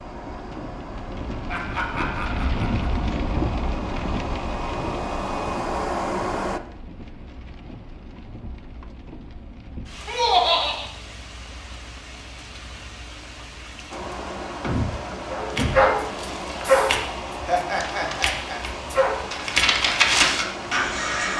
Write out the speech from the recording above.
(no speech)